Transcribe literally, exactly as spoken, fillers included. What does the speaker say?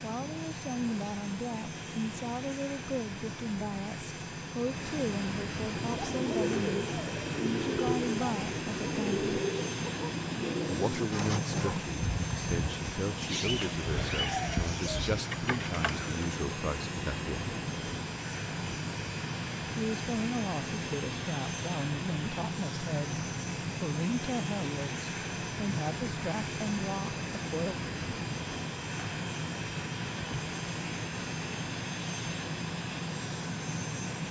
While we were showing the man on deck, we saw the little brig drifting by us, hove to, and her fore topsail doubled in, and she glided by like a phantom. "The washerwoman's dirty," said she, till she owed it to herself to charge us just three times the usual price for that water. "He's going aloft to fit a strap down the main topmast head, hove to halyards, and have the strap and block a coiled